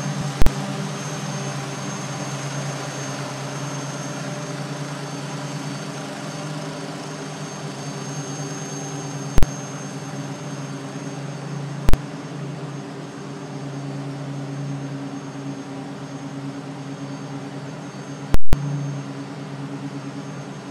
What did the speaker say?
(no speech)